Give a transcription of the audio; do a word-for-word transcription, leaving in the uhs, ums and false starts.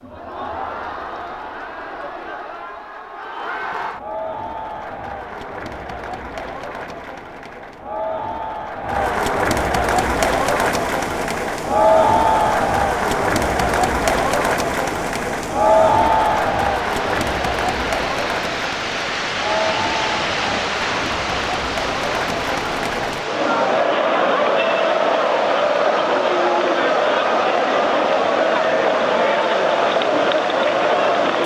(no speech)